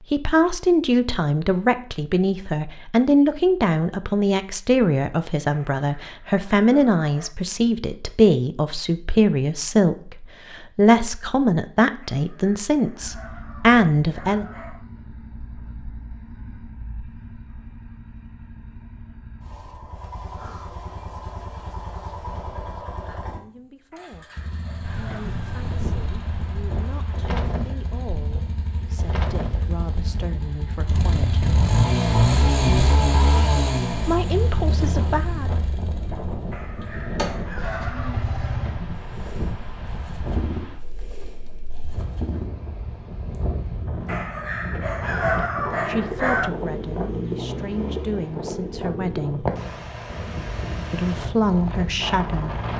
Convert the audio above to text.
He passed in due time directly beneath her, and in looking down upon the exterior of his umbrella, her feminine eyes perceived it to be of superior silk, less common at that date than since, and of him before. "I fancy you'd not told me all," said Dick rather sternly for a quieter moment. "My impulses are bad." She thought of Reddin and his strange doings since her wedding, and flung her shadow